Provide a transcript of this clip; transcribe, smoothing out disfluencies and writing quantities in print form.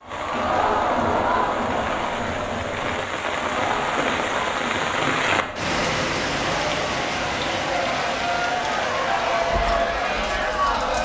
(no speech)